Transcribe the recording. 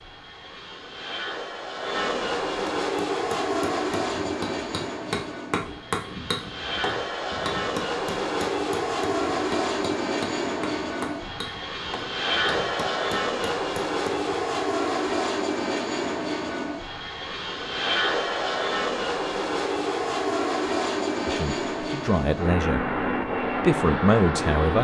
Dry at leisure. Different modes, however,